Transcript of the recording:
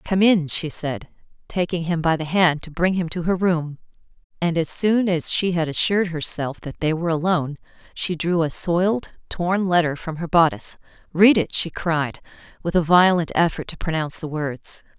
"Come in," she said, taking him by the hand to bring him to her room. And as soon as she had assured herself that they were alone, she drew a soiled, torn letter from her bodice. "Read it," she cried, with a violent effort to pronounce the words.